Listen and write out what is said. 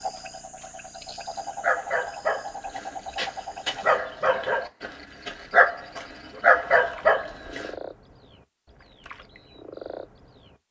(no speech)